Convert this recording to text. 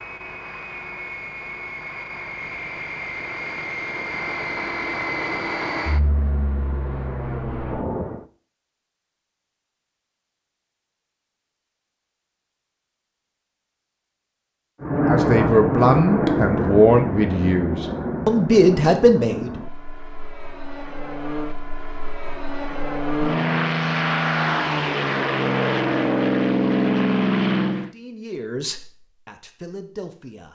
As they were blunt and worn with use. A bid had been made. Years at Philadelphia.